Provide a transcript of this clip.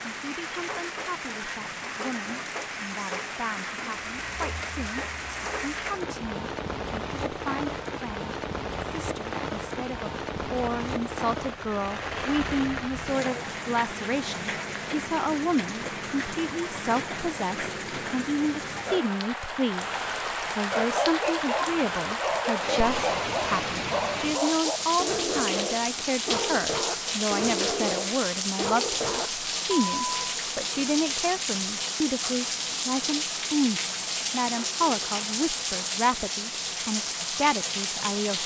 and Phoebe comes unhappy with that woman, and that is bound to happen quite soon, then come to me, and you will find a friend, a sister, instead of a poor insulted girl weeping in a sort of laceration. He saw a woman, completely self-possessed, and even exceedingly pleased, as though something agreeable had just happened. She has known all the time that I cared for her, though I never said a word of my love to her. She knew, but she didn't care for me. Beautifully, like an angel, Madame Holokov whispered rapidly and ecstatically to Alyosha.